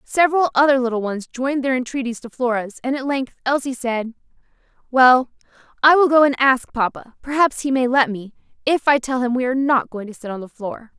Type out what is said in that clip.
Several other little ones joined their entreaties to Flora's, and at length Elsie said, "Well, I will go and ask Papa. Perhaps he may let me, if I tell him we are not going to sit on the floor."